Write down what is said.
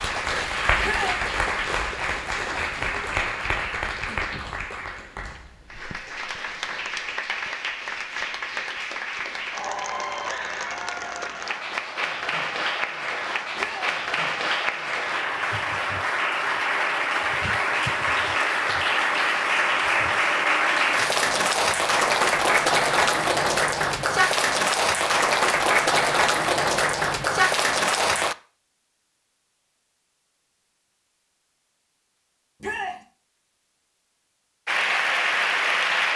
(no speech)